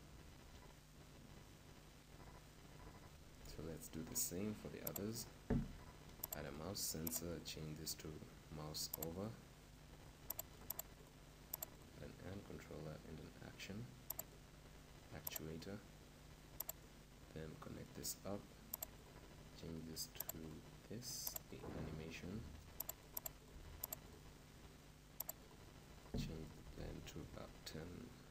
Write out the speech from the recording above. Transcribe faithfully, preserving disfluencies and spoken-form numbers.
So let's do the same for the others. Add a mouse sensor, change this to mouse over, an and controller and an action actuator. Then connect this up, change this to this, the animation, change the blend to about ten